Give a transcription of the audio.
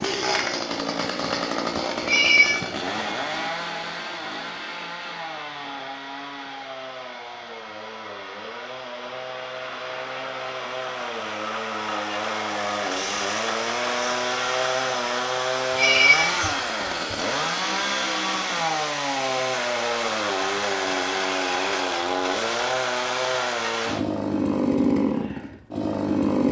(no speech)